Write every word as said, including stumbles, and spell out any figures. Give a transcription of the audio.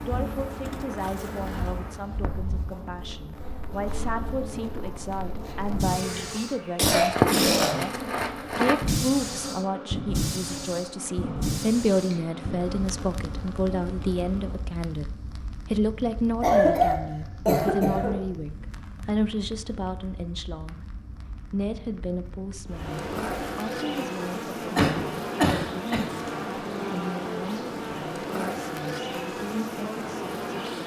Doriford fixed his eyes upon her with some tokens of compassion, while Sanford seemed to exult, and by repeated reference to her, gave proofs how much he was rejoiced to see him. Then Beardy felt in his pocket and pulled out the end of a candle. It looked like an ordinary candle, with an ordinary wick, and it was just about an inch long. Ned had been a postman. After his wife had been